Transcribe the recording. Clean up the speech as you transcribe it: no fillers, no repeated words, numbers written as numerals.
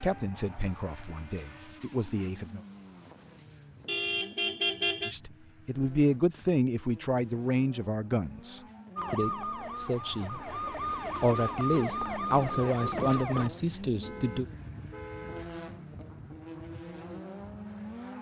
"Captain," said Pencroft one day, it was the 8th of November, "it would be a good thing if we tried the range of our guns." "Dick," said she, "or at least authorize one of my sisters to do